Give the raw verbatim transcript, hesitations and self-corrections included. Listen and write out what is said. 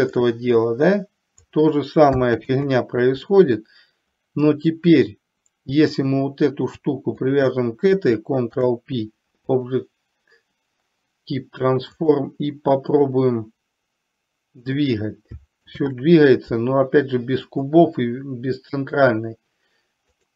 этого дела, да? То же самое фигня происходит. Но теперь, если мы вот эту штуку привяжем к этой, контрол-P, Object Type Transform, и попробуем двигать. Все двигается, но опять же без кубов и без центральной.